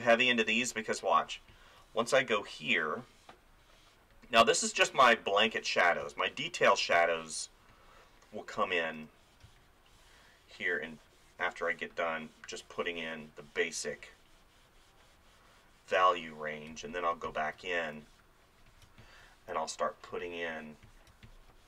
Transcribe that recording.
heavy into these because watch. Once I go here, now this is just my blanket shadows. My detail shadows will come in here and after I get done just putting in the basic value range, and then I'll go back in and I'll start putting in